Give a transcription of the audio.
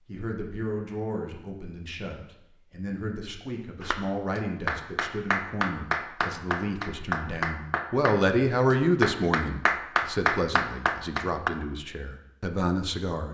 He heard the bureau drawers opened and shut, and then heard the squeak of the small writing desk that stood in a corner as the leaf was turned down. "Well, Letty, how are you this morning?" he said pleasantly as he dropped into his chair. "Havana cigar